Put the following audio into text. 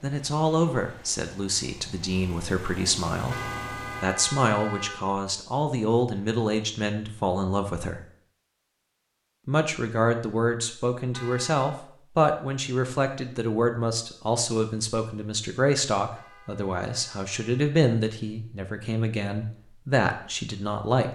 "Then it's all over," said Lucy to the dean with her pretty smile. That smile which caused all the old and middle-aged men to fall in love with her. Much regard the words spoken to herself, but when she reflected that a word must also have been spoken to Mr. Greystock, otherwise how should it have been that he never came again, that she did not like.